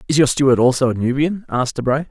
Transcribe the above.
Is your steward also a Nubian? Asked Debray.